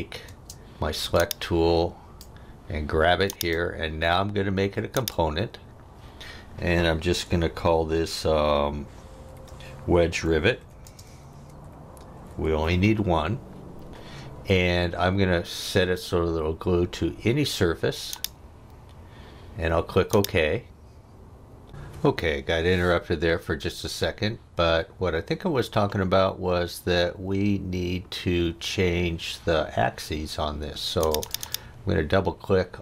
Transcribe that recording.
my select tool and grab it here, and now I'm going to make it a component, and I'm just going to call this wedge rivet. We only need one, and I'm going to set it so that it'll glue to any surface, and I'll click OK. Okay, got interrupted there for just a second, but what I think I was talking about was that we need to change the axes on this. So I'm going to double click